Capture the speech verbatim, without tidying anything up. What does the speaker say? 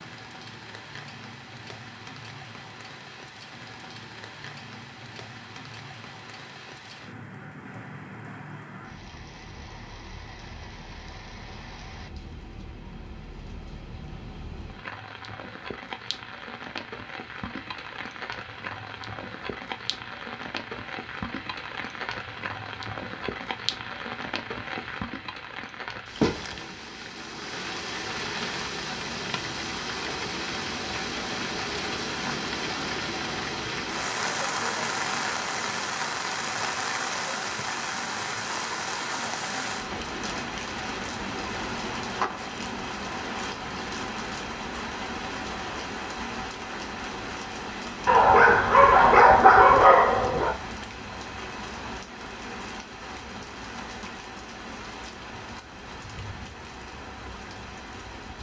(no speech)